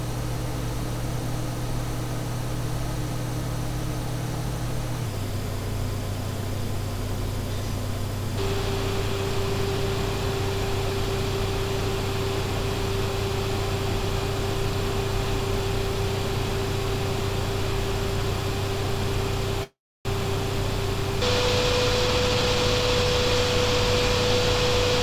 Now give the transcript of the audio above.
(no speech)